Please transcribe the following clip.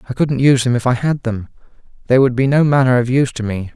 I couldn't use them if I had them. They would be no manner of use to me.